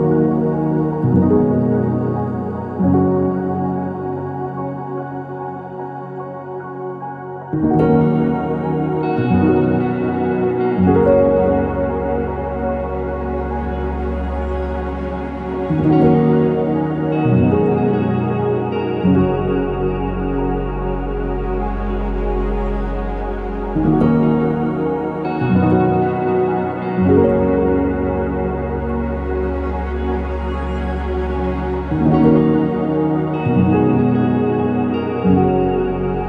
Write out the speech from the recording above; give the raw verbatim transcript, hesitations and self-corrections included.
(no speech)